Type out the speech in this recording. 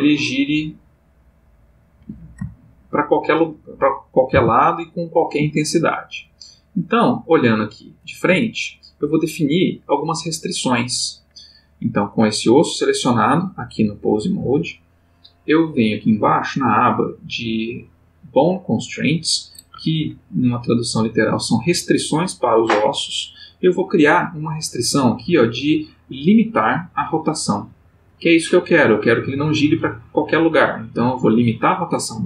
ele gire para qualquer lado e com qualquer intensidade. Então, olhando aqui de frente, eu vou definir algumas restrições. Então, com esse osso selecionado aqui no Pose Mode, eu venho aqui embaixo na aba de Bone Constraints, que numa tradução literal são restrições para os ossos. Eu vou criar uma restrição aqui de limitar a rotação. Que é isso que eu quero. Eu quero que ele não gire para qualquer lugar. Então eu vou limitar a rotação